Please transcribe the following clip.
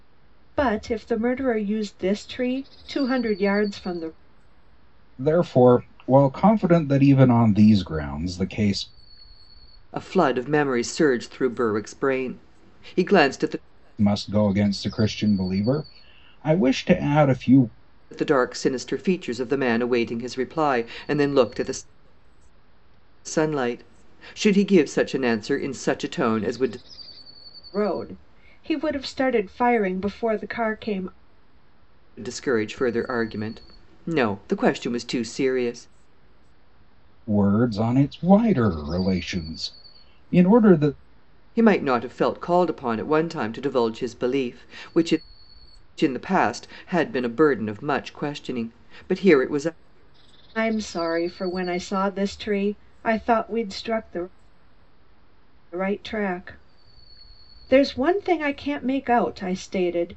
But if the murderer used this tree 200 yards from the... Therefore, while confident that even on these grounds the case... A flood of memories surged through Berwick's brain. He glanced at the... must go against the Christian believer. I wish to add a few... the dark, sinister features of the man awaiting his reply, and then looked at the sunlight. Should he give such an answer in such a tone as would... road. He would have started firing before the car came... discourage further argument. No, the question was too serious. Words on its wider relations. In order that... He might not have felt called upon at one time to divulge his belief, which in the past had been a burden of much questioning. But here it was... I'm sorry, for when I saw this tree, I thought we'd struck the right track. There's one thing I can't make out, I stated.